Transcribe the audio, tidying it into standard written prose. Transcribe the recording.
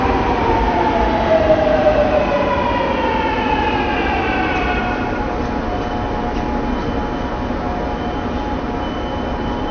(no speech)